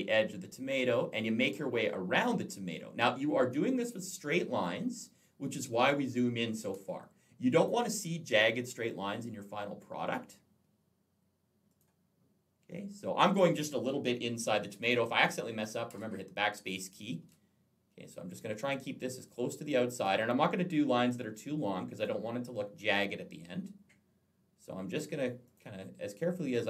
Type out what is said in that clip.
the edge of the tomato, and you make your way around the tomato. Now, you are doing this with straight lines, which is why we zoom in so far. You don't want to see jagged straight lines in your final product. Okay, so I'm going just a little bit inside the tomato. If I accidentally mess up, remember, hit the backspace key. Okay, so I'm just going to try and keep this as close to the outside, and I'm not going to do lines that are too long because I don't want it to look jagged at the end. So I'm just going to kind of, as carefully as